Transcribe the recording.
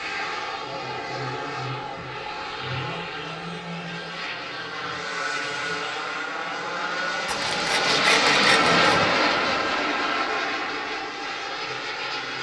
(no speech)